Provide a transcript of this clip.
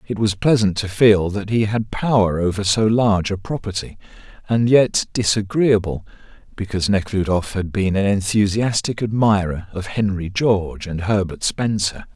It was pleasant to feel that he had power over so large a property, and yet disagreeable, because Nekhludoff had been an enthusiastic admirer of Henry George and Herbert Spencer.